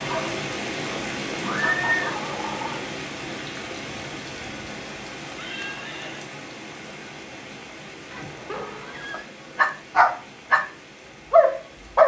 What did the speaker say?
(no speech)